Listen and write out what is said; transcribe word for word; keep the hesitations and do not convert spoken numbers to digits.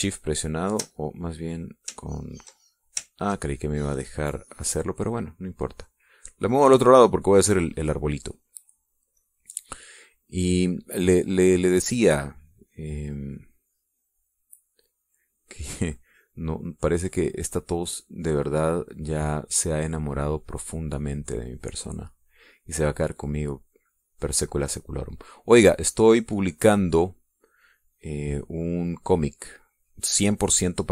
Shift presionado, o más bien con... Ah, creí que me iba a dejar hacerlo, pero bueno, no importa. La muevo al otro lado porque voy a hacer el, el arbolito. Y le, le, le decía eh, que no, parece que esta tos de verdad ya se ha enamorado profundamente de mi persona y se va a quedar conmigo per secula seculorum. Oiga, estoy publicando eh, un cómic cien por ciento